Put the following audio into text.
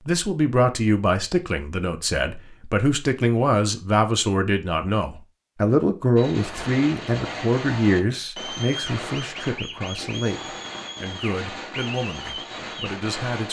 This will be brought to you by Stickling, the note said, but who Stickling was, Vavasor did not know. A little girl of 3 1/4 years makes her first trip across the lake. And good and womanly, but it has had its